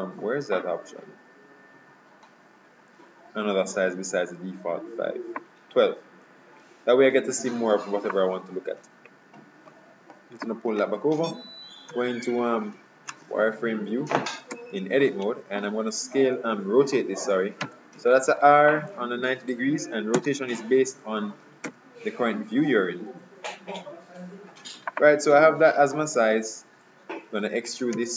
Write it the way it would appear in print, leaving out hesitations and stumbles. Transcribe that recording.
Where is that option? Another size besides the default 5. 12. That way I get to see more of whatever I want to look at. I'm going to pull that back over. Go into wireframe view in edit mode, and I'm going to scale and rotate this, So that's an R on the 90 degrees, and rotation is based on the current view you're in. Right, so I have that as my size. I'm going to extrude this